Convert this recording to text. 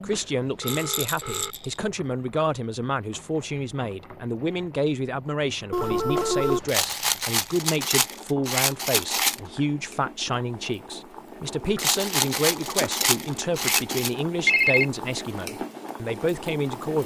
Christian looks immensely happy. His countrymen regard him as a man whose fortune is made, and the women gaze with admiration upon his neat sailor's dress and his good-natured, full round face and huge, fat, shining cheeks. Mr. Peterson is in great request to interpret between the English, Danes and Eskimo, and they both came into court